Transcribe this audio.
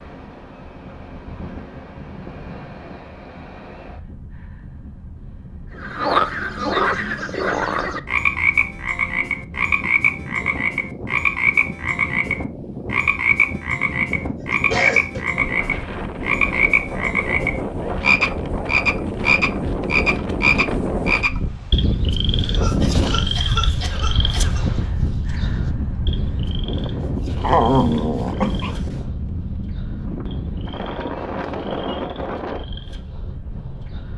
(no speech)